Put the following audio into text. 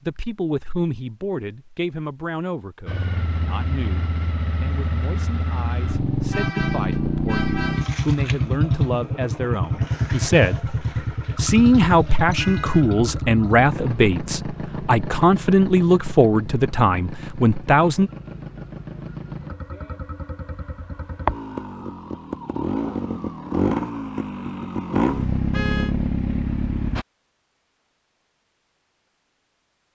The people with whom he boarded gave him a brown overcoat, not new, and with moistened eyes said goodbye to the poor youth, whom they had learned to love as their own. He said, "Seeing how passion cools and wrath abates, I confidently look forward to the time when thousands..."